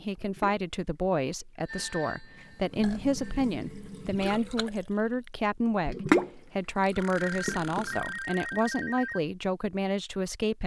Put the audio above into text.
he confided to the boys at the store that, in his opinion, the man who had murdered Captain Wegg had tried to murder his son also, and it wasn't likely Joe could manage to escape